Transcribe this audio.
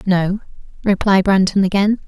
"No," replied Brunton again.